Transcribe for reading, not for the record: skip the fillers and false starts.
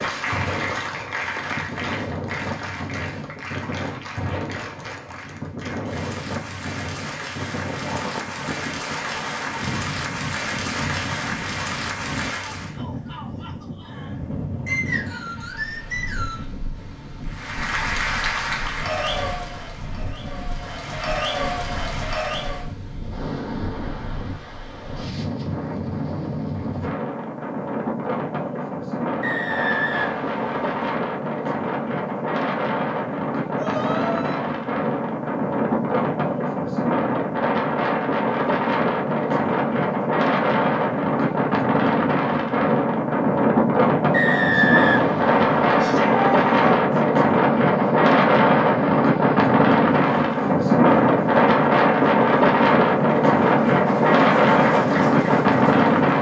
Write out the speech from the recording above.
(no speech)